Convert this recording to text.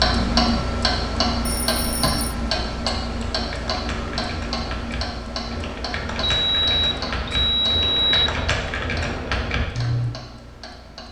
(no speech)